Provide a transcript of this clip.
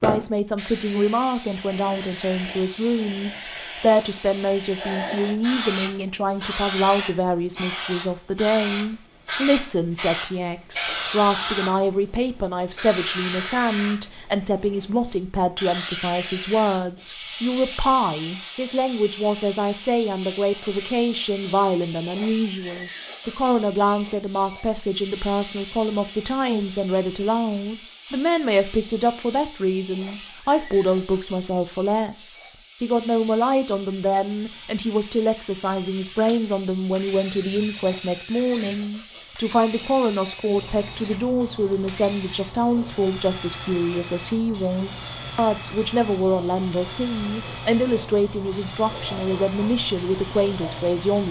Bryce made some fitting remark and went out and turned to his rooms, there to spend most of the ensuing evening in trying to puzzle out the various mysteries of the day. "Listen," said T. X., grasping an ivory paper knife savagely in his hand, and tapping his blotting pad to emphasize his words. "You're a pie." His language was, as I say, under great provocation, violent and unusual. The Coroner glanced at a marked passage in the personal column of the Times, and read it aloud. "The man may have picked it up for that reason. I've bought old books myself for less. He got no more light on them then, and he was still exercising his brains on them when he went to the inquest next morning, to find the Coroner's Court packed to the doors with an assemblage of townsfolk just as curious as he was, words which never were on land or sea, and illustrating his instruction or his admonition with the quaintest phraseology.